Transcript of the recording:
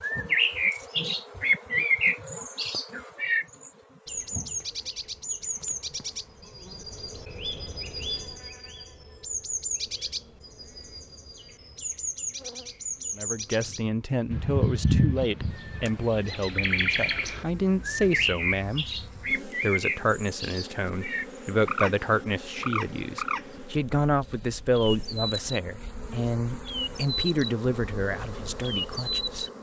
Never guessed the intent until it was too late, and Blood held him in check. I didn't say so, ma'am. There was a tartness in his tone, evoked by the tartness she had used. She had gone off with this fellow Levasseur, and Peter delivered her out of his dirty clutches.